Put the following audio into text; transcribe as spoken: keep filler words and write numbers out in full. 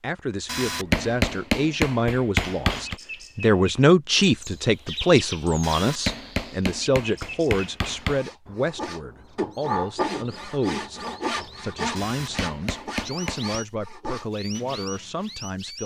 After this fearful disaster, Asia Minor was lost. There was no chief to take the place of Romanus, and the Seljuk hordes spread westward, almost unopposed. Such as limestones, joints enlarged by percolating water, are sometimes filled